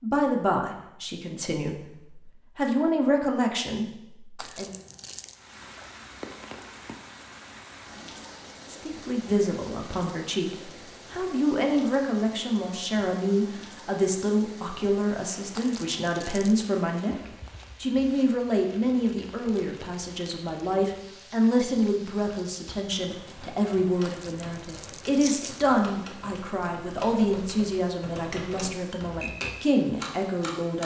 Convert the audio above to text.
By the by, she continued, have you any recollection? Stiffly visible upon her cheek, have you any recollection, mon cher ami, of this little ocular assistant which now depends from my neck? She made me relate many of the earlier passages of my life and listen with breathless attention to every word of the narrative. It is done, I cried with all the enthusiasm that I could muster at the moment. King, echoed Lord